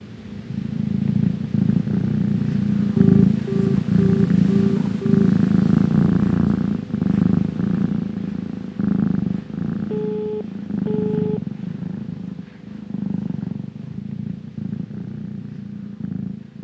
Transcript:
(no speech)